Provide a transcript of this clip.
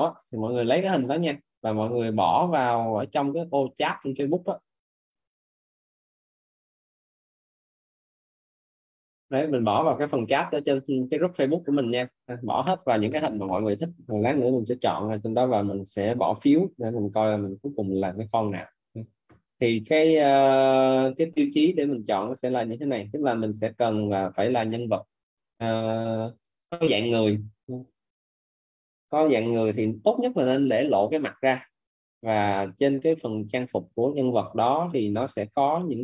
thì mọi người lấy cái hình đó nha, và mọi người bỏ vào ở trong cái ô chat trên Facebook đó. Đấy, mình bỏ vào cái phần chat ở trên cái group Facebook của mình nha, bỏ hết vào những cái hình mà mọi người thích, rồi lát nữa mình sẽ chọn ở trên đó và mình sẽ bỏ phiếu để mình coi là mình cuối cùng là cái con nào. Thì cái tiêu chí để mình chọn nó sẽ là như thế này, tức là mình sẽ cần là phải là nhân vật có dạng người. Có dạng người thì tốt nhất là nên để lộ cái mặt ra, và trên cái phần trang phục của nhân vật đó thì nó sẽ có những